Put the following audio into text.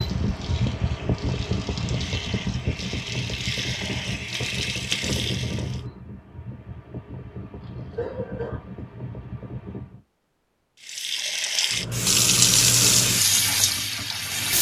(no speech)